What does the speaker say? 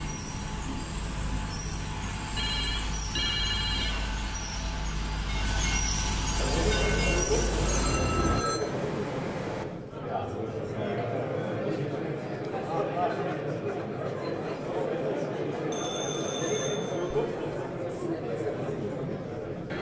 (no speech)